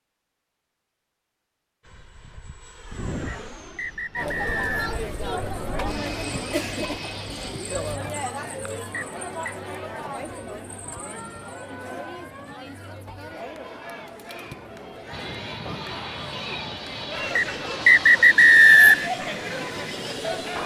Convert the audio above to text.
(no speech)